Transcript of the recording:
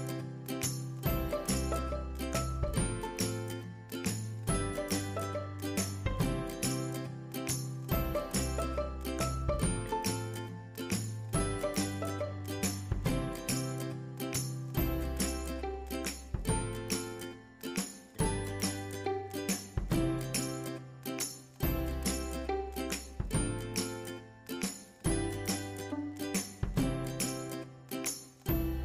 (no speech)